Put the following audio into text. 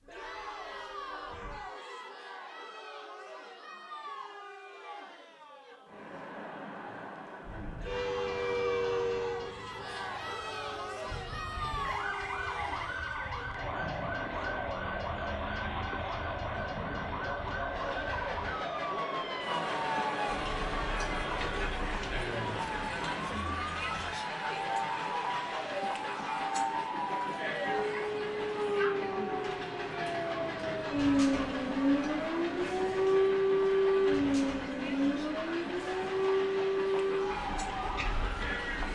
(no speech)